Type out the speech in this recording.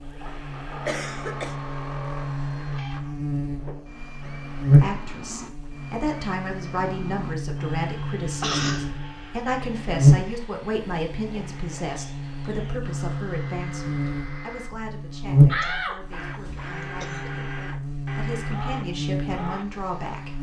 Actress. At that time I was writing numbers of dramatic criticisms, and I confess I used what weight my opinions possessed for the purpose of her advancement. I was glad of the chat that John Harvey's work behind writing, but his companionship had one drawback.